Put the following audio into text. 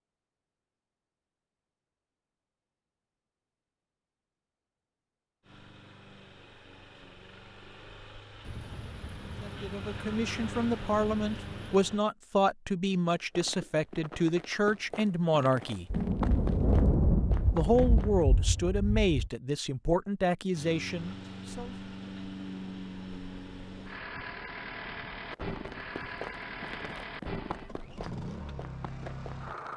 Of a commission from the Parliament was not thought to be much disaffected to the Church and monarchy. The whole world stood amazed at this important accusation.